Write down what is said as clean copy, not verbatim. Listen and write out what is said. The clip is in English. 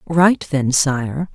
"Right then, sire."